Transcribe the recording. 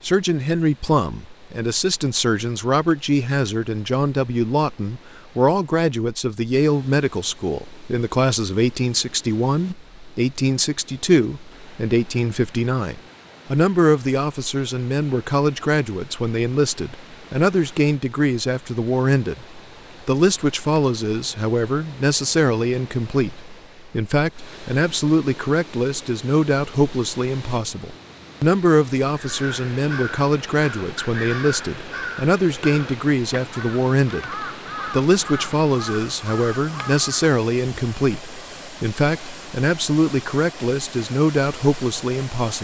Surgeon Henry Plum and assistant surgeons Robert G. Hazard and John W. Lawton were all graduates of the Yale Medical School in the classes of 1861, 1862, and 1859. A number of the officers and men were college graduates when they enlisted, and others gained degrees after the war ended. The list which follows is, however, necessarily incomplete. In fact, an absolutely correct list is no doubt hopelessly impossible. A number of the officers and men were college graduates when they enlisted, and others gained degrees after the war ended. The list which follows is, however, necessarily incomplete. In fact, an absolutely correct list is no doubt hopelessly impossible.